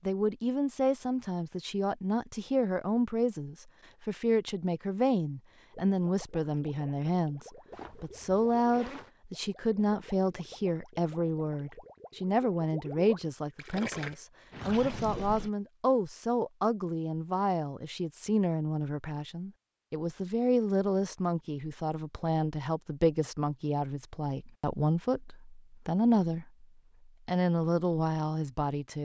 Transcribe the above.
They would even say sometimes that she ought not to hear her own praises, for fear it should make her vain, and then whisper them behind their hands, but so loud that she could not fail to hear every word. She never went into rages like the princess, and would have thought Rosamond oh so ugly and vile if she had seen her in one of her passions. It was the very littlest monkey who thought of a plan to help the biggest monkey out of his plight. At one foot, then another, and in a little while his body too.